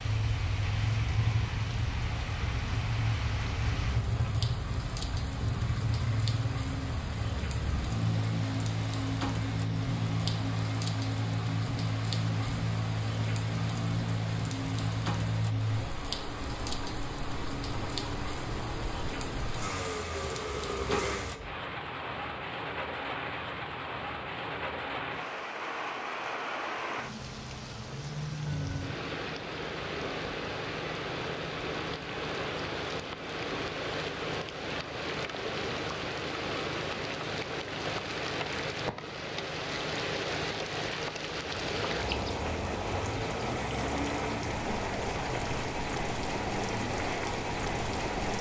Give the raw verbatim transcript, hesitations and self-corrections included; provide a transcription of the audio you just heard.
(no speech)